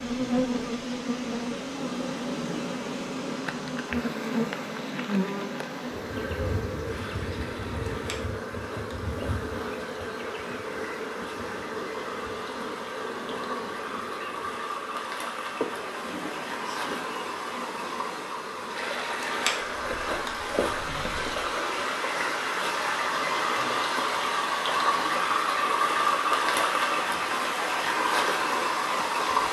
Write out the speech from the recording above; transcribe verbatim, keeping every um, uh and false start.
(no speech)